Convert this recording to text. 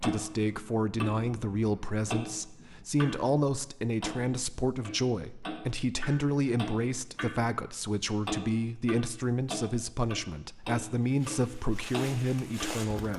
to the stake for denying the real presence, seemed almost in a transport of joy, and he tenderly embraced the faggots which were to be the instruments of his punishment as the means of procuring him eternal rest.